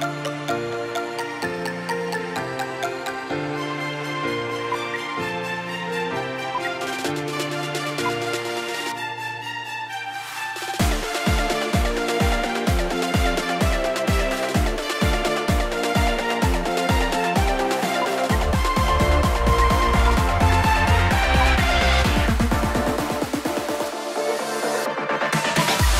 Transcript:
(no speech)